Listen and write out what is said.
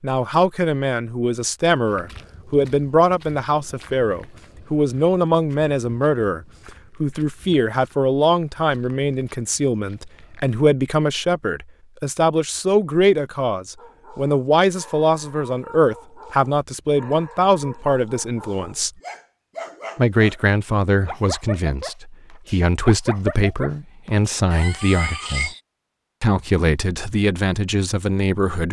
Now how can a man who was a stammerer, who had been brought up in the house of Pharaoh, who was known among men as a murderer, who through fear had for a long time remained in concealment, and who had become a shepherd, establish so great a cause, when the wisest philosophers on earth have not displayed 1,000th part of this influence? My great-grandfather was convinced. He untwisted the paper and signed the article. Calculated the advantages of a neighborhood